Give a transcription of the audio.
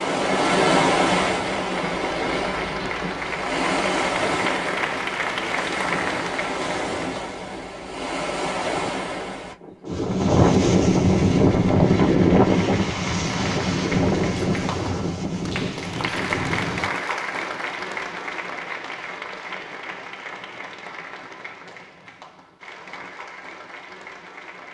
(no speech)